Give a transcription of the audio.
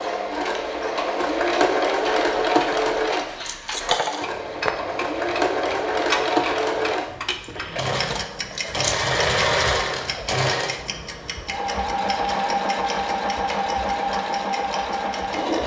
(no speech)